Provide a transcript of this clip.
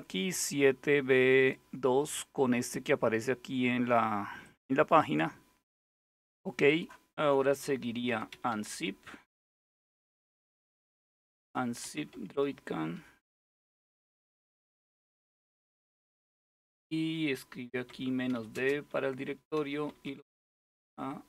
aquí 7B2 con este que aparece aquí en la página. Ok, ahora seguiría unzip droidcan y escribe aquí -d para el directorio y lo a